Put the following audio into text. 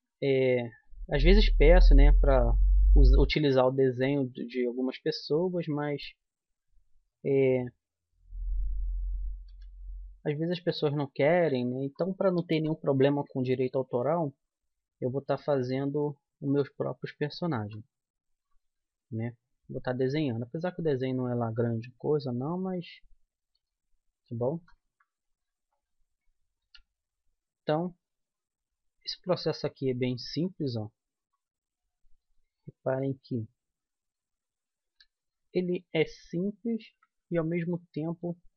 às vezes peço, né, para utilizar o desenho de algumas pessoas, mas às vezes as pessoas não querem, né? Então, para não ter nenhum problema com direito autoral, eu vou estar fazendo os meus próprios personagens, né? Vou estar desenhando, apesar que o desenho não é lá grande coisa não, mas tá bom. Então, esse processo aqui é bem simples, ó. Reparem que ele é simples e ao mesmo tempo